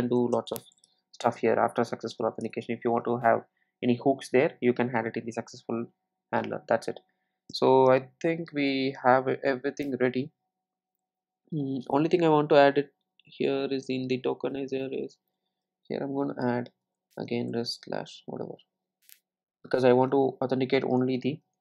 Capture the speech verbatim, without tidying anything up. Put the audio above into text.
do lots of stuff here after successful authentication. If you want to have any hooks there, you can add it in the successful handler. That's it. So I think we have everything ready. Mm, only thing I want to add it here is in the tokenizer is here. I'm going to add again rest slash whatever, because I want to authenticate only the